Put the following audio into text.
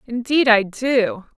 Indeed, I do.